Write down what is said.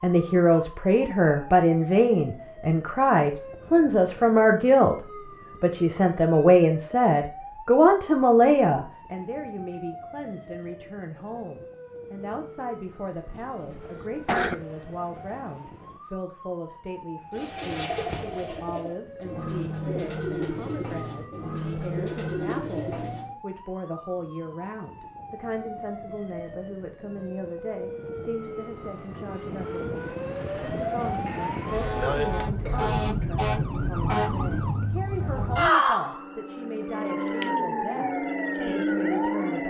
And the heroes prayed her, but in vain, and cried, "Cleanse us from our guilt." But she sent them away and said, "Go on to Malaya, and there you may be cleansed and return home." And outside before the palace a great garden was walled round, filled full of stately fruit trees, with olives and sweet figs and pomegranates, pears and apples, which bore the whole year round. The kind and sensible neighbour who had come in the other day seems to have taken charge of everything. Carry her home with us, that she may die a shameful death, and may return